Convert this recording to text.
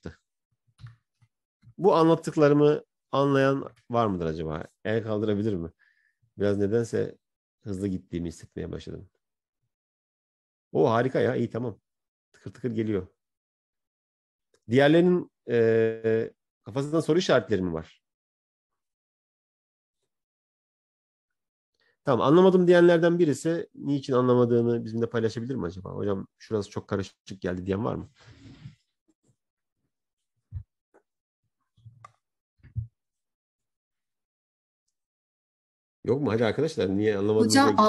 yaptı. Bu anlattıklarımı anlayan var mıdır acaba? El kaldırabilir mi? Biraz nedense hızlı gittiğimi hissetmeye başladım. O harika ya. İyi, tamam. Tıkır tıkır geliyor. Diğerlerinin kafasında soru işaretleri mi var? Tamam, anlamadım diyenlerden birisi niçin anlamadığını bizimle paylaşabilir mi acaba? Hocam şurası çok karışık geldi diyen var mı? Yok mu? Hadi arkadaşlar, niye anlamadığınızı...